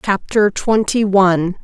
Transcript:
Chapter 21